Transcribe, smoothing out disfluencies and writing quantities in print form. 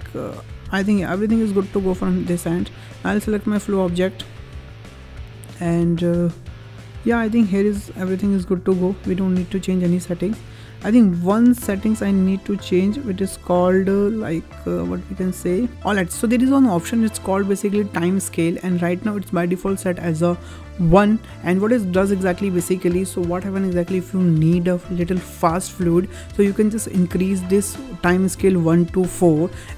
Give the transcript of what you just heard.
I think everything is good to go from this end. I'll select my flow object, and yeah, I think here is everything is good to go. We don't need to change any settings. I think one settings I need to change, which is called what we can say. Alright, so there is one option, it's called basically time scale, and right now it's by default set as a 1. And what it does exactly basically, so what happens exactly, if you need a little fast fluid, so you can just increase this time scale 1 to 4,